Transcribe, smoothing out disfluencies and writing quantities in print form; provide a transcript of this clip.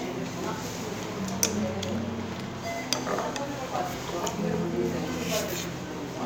(no speech)